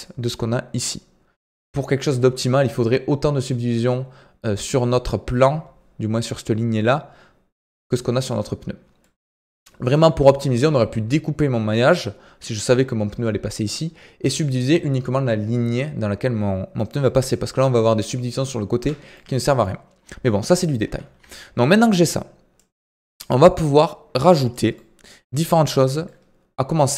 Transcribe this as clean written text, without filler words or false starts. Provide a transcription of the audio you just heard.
de ce qu'on a ici. Pour quelque chose d'optimal, il faudrait autant de subdivisions sur notre plan, du moins sur cette lignée-là, que ce qu'on a sur notre pneu. Vraiment, pour optimiser, on aurait pu découper mon maillage, si je savais que mon pneu allait passer ici, et subdiviser uniquement la lignée dans laquelle mon pneu va passer. Parce que là, on va avoir des subdivisions sur le côté qui ne servent à rien. Mais bon, ça, c'est du détail. Donc, maintenant que j'ai ça, on va pouvoir rajouter différentes choses, à commencer